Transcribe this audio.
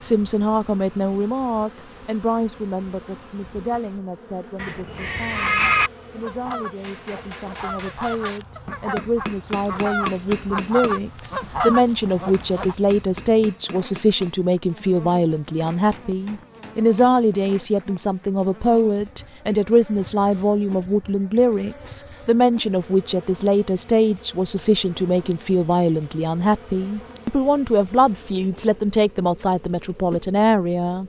Simpson Harker made no remark, and Bryce remembered what Mr. Dellingham had said when the book was found. In his early days he had been something of a poet, and had written a slight volume of woodland lyrics, the mention of which at this later stage was sufficient to make him feel violently unhappy. In his early days he had been something of a poet, and had written a slight volume of woodland lyrics, the mention of which at this later stage was sufficient to make him feel violently unhappy. If people want to have blood feuds, let them take them outside the metropolitan area.